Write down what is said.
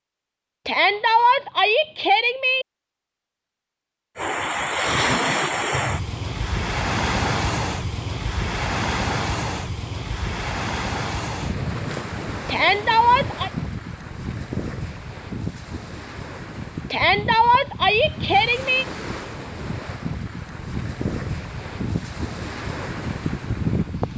$10? Are you kidding me? $10? Are you kidding me?